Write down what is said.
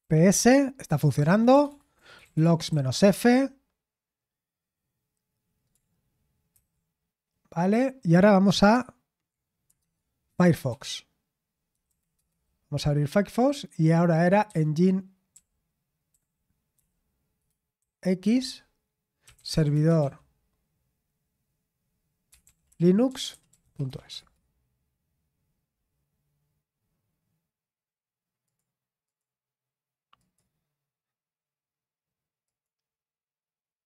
PS, está funcionando. Logs -F. Vale, y ahora vamos a Firefox. Vamos a abrir Firefox y ahora era Engine X, servidor linux.es.